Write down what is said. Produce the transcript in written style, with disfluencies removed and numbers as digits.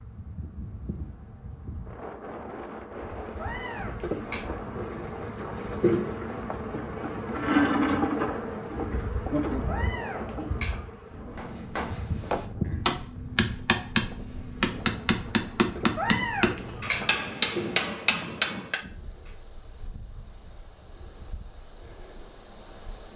(no speech)